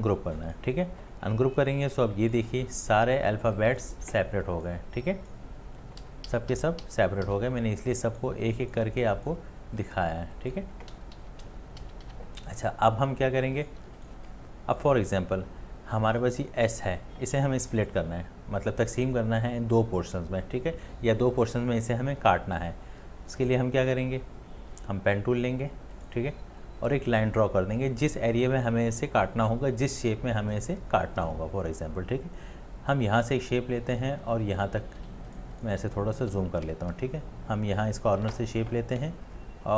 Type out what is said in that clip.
Group करना है, ठीक है। अनग्रुप करेंगे सो अब ये देखिए सारे अल्फ़ाबेट्स सेपरेट हो गए, ठीक है, सब के सब सेपरेट हो गए। मैंने इसलिए सबको एक एक करके आपको दिखाया है, ठीक है। अच्छा, अब हम क्या करेंगे, अब फॉर एग्जांपल हमारे पास ये एस है, इसे हमें स्प्लिट करना है, मतलब तकसीम करना है 2 पोर्शंस में, ठीक है, या 2 पोर्शंस में इसे हमें काटना है। उसके लिए हम क्या करेंगे, हम पेन टूल लेंगे, ठीक है, और एक लाइन ड्रॉ कर देंगे जिस एरिया में हमें इसे काटना होगा, जिस शेप में हमें इसे काटना होगा। फॉर एग्जांपल, ठीक है, हम यहाँ से एक शेप लेते हैं और यहाँ तक मैं ऐसे थोड़ा सा जूम कर लेता हूँ, ठीक है। हम यहाँ इस कॉर्नर से शेप लेते हैं